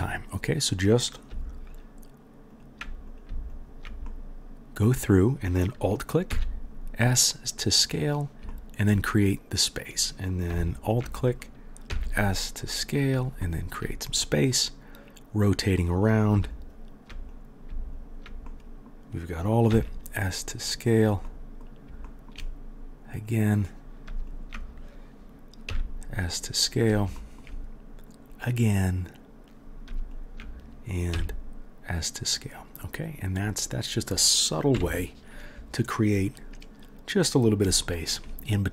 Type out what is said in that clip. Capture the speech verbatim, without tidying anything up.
time. Okay, so just go through and then Alt-click, S to scale, and then create the space. And then Alt-click, S to scale, and then create some space, rotating around. We've got all of it. S to scale. Again. S to scale. Again. And S to scale. Okay, and that's that's just a subtle way to create just a little bit of space in between.